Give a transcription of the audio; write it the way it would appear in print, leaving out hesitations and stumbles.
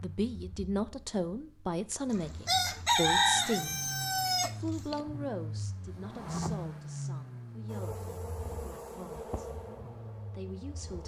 The bee did not atone by its honeymaking for its sting. A full-blown rose did not absolve the sun for yellow black vomit. They were useful